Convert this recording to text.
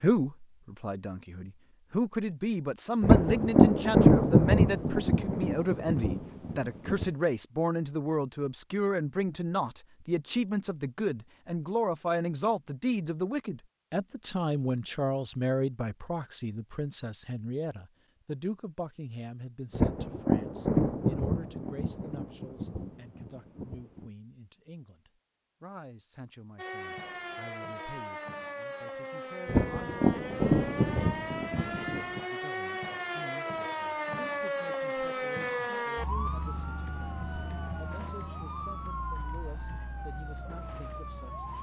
"Who," replied Don Quixote, "who could it be but some malignant enchanter of the many that persecute me out of envy, that accursed race born into the world to obscure and bring to naught the achievements of the good, and glorify and exalt the deeds of the wicked?" At the time when Charles married by proxy the Princess Henrietta, the Duke of Buckingham had been sent to France in order to grace the nuptials and conduct the new queen into England. "Rise, Sancho, my friend. I will repay you courtesy by taking care of the a message was sent him from Louis that he must not think of such